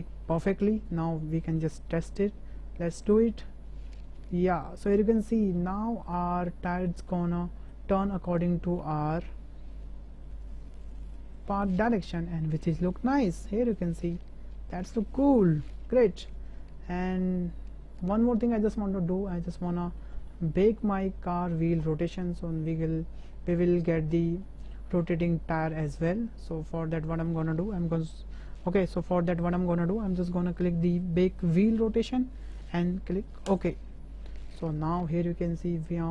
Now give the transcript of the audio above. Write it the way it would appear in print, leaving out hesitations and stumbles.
perfectly. Now we can just test it. Let's do it. Yeah, so you can see now our tide's gonna turn according to our path direction, and which is look nice. Here you can see that's so cool. Great. And one more thing I just want to do, I just wanna bake my car wheel rotation, so we will get the rotating tire as well. So for that what I'm gonna do, I'm just gonna click the bake wheel rotation and click OK. So now here you can see we are